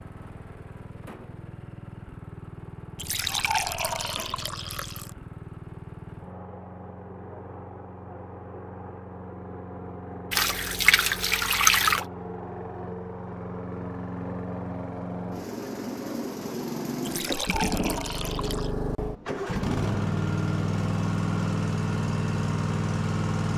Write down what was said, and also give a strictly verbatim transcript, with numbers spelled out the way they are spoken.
(no speech)